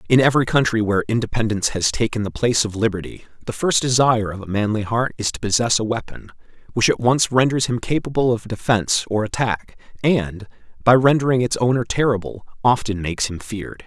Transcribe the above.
In every country where independence has taken the place of liberty, the first desire of a manly heart is to possess a weapon, which at once renders him capable of defense or attack, and, by rendering its owner terrible, often makes him feared.